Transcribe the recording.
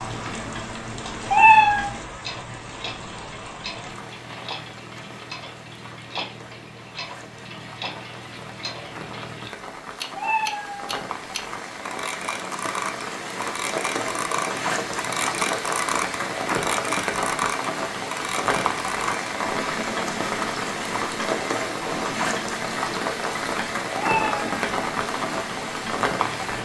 (no speech)